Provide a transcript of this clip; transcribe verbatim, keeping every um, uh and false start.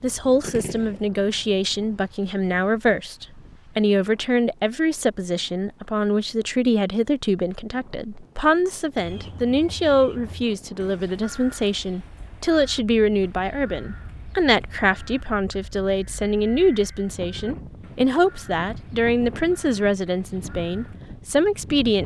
This whole system of negotiation Buckingham now reversed, and he overturned every supposition upon which the treaty had hitherto been conducted. Upon this event, the nuncio refused to deliver the dispensation till it should be renewed by Urban, and that crafty pontiff delayed sending a new dispensation, in hopes that, during the prince's residence in Spain, some expedient